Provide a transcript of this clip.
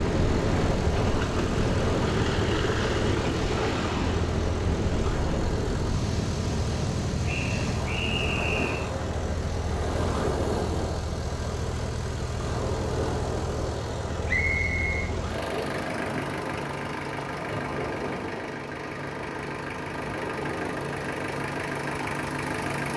(no speech)